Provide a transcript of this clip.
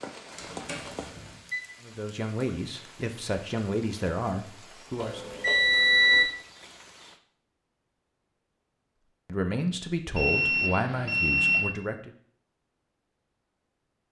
Those young ladies, if such young ladies there are, who are... It remains to be told why my views were directed